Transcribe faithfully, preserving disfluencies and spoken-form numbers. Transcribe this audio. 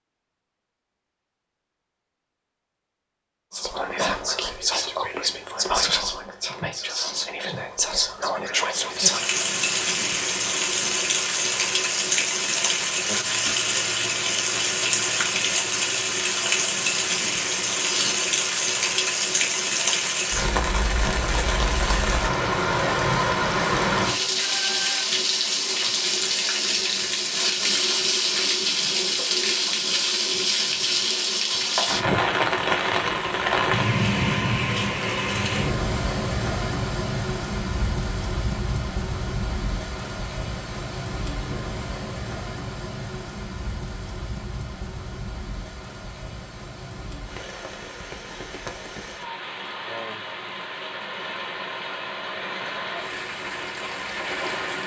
Someone has to keep himself always before his mouth just like that. Makes just and even then it does. No one tries to be touch.